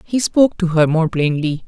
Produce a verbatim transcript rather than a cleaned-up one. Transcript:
He spoke to her more plainly.